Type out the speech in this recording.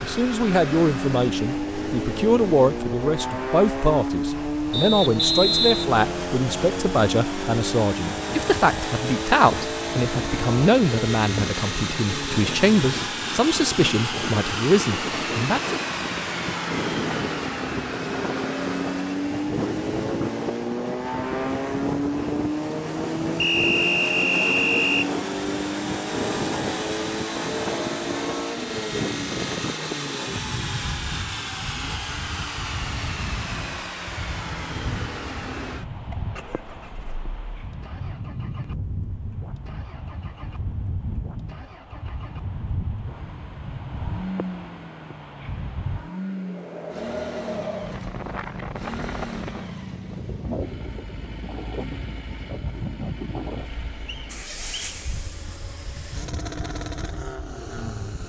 As soon as we had your information, we procured a warrant for the arrest of both parties, and then I went straight to their flat with Inspector Badger and a sergeant. If the fact had leaked out, and it had become known that a man had accompanied him to his chambers, some suspicion might have arisen, and that's a